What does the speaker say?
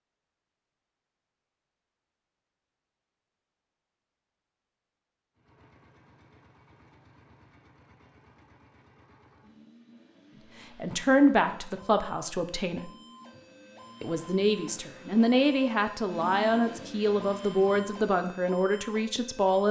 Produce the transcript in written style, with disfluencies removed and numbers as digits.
and turned back to the clubhouse to obtain it. It was the Navy's turn, and the Navy had to lie on its keel above the boards of the bunker in order to reach its ball